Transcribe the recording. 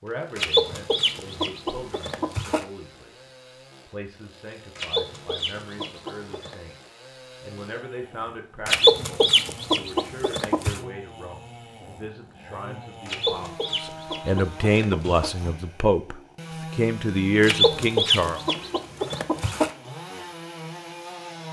Wherever they went, they made pilgrimages to holy places sanctified by memories of early saints, and whenever they found it practicable, they were sure to make their way to Rome, to visit the shrines of the apostles, and obtain the blessing of the Pope. It came to the ears of King Charles